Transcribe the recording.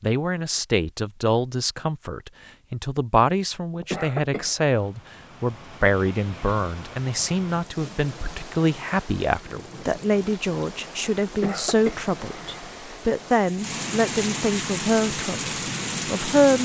They were in a state of dull discomfort until the bodies from which they had exhaled were buried and burned, and they seemed not to have been particularly happy afterward. That Lady George should have been so troubled. But then let them think of her trouble, of her